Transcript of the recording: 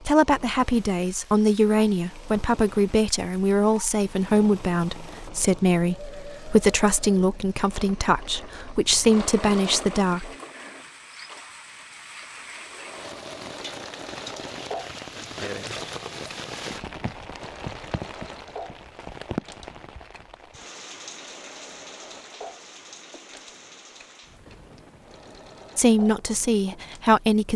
Tell about the happy days on the Urania when Papa grew better and we were all safe and homeward bound, said Mary, with a trusting look and comforting touch which seemed to banish the dark. Seemed not to see how any